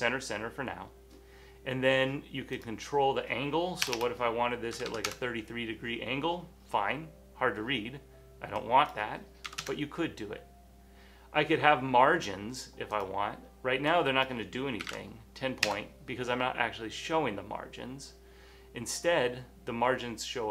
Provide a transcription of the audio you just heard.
center for now. And then you could control the angle. So what if I wanted this at like a 33-degree angle? Fine, hard to read. I don't want that, but you could do it. I could have margins if I want. Right now they're not going to do anything, 10 point, because I'm not actually showing the margins. Instead, the margins show